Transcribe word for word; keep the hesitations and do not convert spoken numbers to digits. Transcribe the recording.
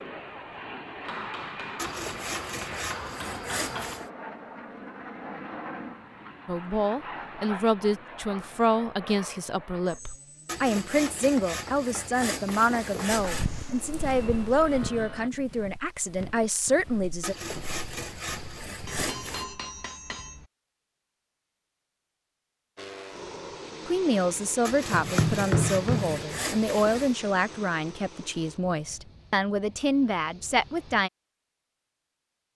Ball and rubbed it to and fro against his upper lip. I am Prince Zingle, eldest son of the monarch of No, and since I have been blown into your country through an accident, I certainly deserve... Between meals, the silver top was put on the silver holder, and the oiled and shellacked rind kept the cheese moist. And with a tin badge set with diamonds,